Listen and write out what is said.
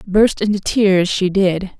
Burst into tears she did.